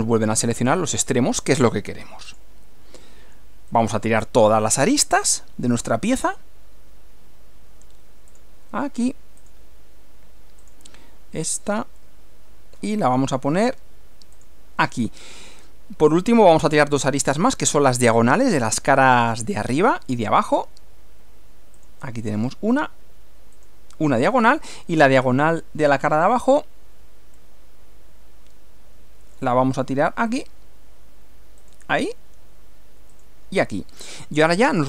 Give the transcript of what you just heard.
vuelven a seleccionar los extremos, que es lo que queremos. Vamos a tirar todas las aristas de nuestra pieza. Aquí. Esta. Y la vamos a poner aquí. Por último vamos a tirar dos aristas más, que son las diagonales de las caras de arriba y de abajo. Aquí tenemos una diagonal, y la diagonal de la cara de abajo la vamos a tirar aquí, ahí y aquí. Y ahora ya nos